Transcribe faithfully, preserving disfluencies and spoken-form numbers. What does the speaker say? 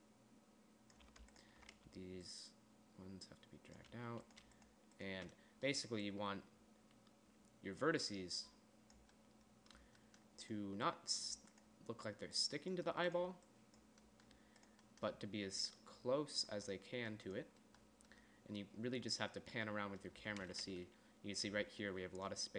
These ones have to be dragged out. And basically you want your vertices to not look like they're sticking to the eyeball, but to be as close as they can to it. And you really just have to pan around with your camera to see. You can see right here we have a lot of space.